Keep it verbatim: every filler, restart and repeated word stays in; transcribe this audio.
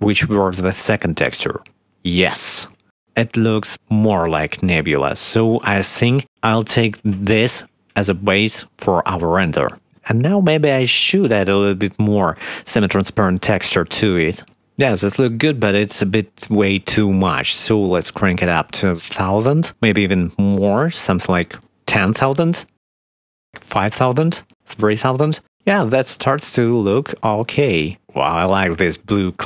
Which was the second texture? Yes. It looks more like Nebula, so I think I'll take this as a base for our render. And now maybe I should add a little bit more semi-transparent texture to it. Yes, it looks good, but it's a bit way too much, so let's crank it up to one thousand, maybe even more, something like ten thousand, five thousand, three thousand. Yeah, that starts to look okay. Wow, I like this blue